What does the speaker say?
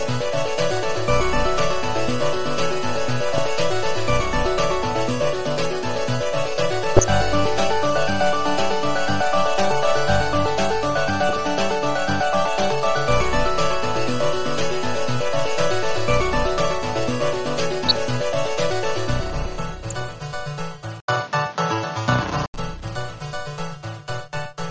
(no speech)